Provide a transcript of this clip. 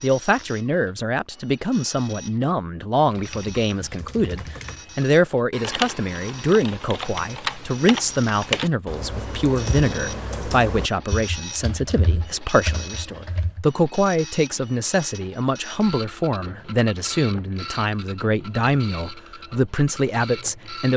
The olfactory nerves are apt to become somewhat numbed long before the game is concluded, and therefore it is customary during the Kokwai to rinse the mouth at intervals with pure vinegar, by which operation sensitivity is partially restored. The Kokwai takes of necessity a much humbler form than it assumed in the time of the great daimyo, of the princely abbots, and